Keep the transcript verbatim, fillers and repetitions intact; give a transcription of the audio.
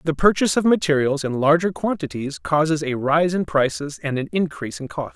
The purchase of materials in larger quantities causes a rise in prices and an increase in cost.